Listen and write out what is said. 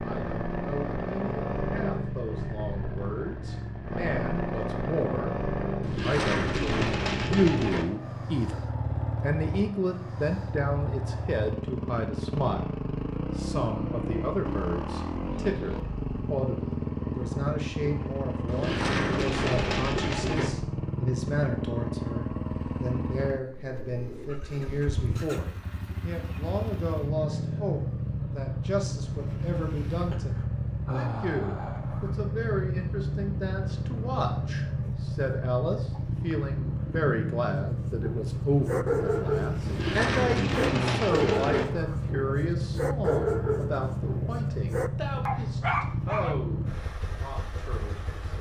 have those long words, and what's more, I don't believe you do either. And the eaglet bent down its head to hide a smile. Some of the other birds tittered audibly. There was not a shade more of warmth or self-consciousness in his manner towards her than there had been 15 years before. He had long ago lost hope that justice would ever be done to him. Thank you. It's a very interesting dance to watch, said Alice, feeling very glad that it was over at last. And I also like that furious song about the whiting. Thou bist